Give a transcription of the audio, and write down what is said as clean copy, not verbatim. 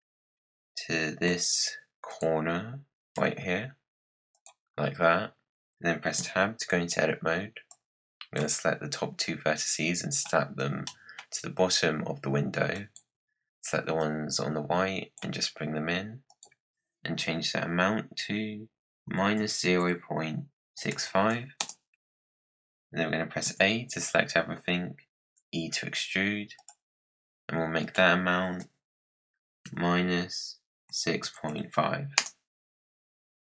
to this corner right here, like that, and then press Tab to go into edit mode. I'm going to select the top 2 vertices and snap them to the bottom of the window. Select the ones on the right and just bring them in, and change that amount to -0.65. And then we're going to press A to select everything, E to extrude, and we'll make that amount -6.5.